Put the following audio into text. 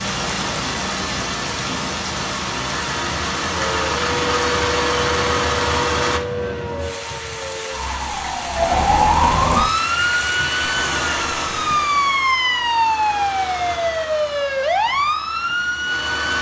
(no speech)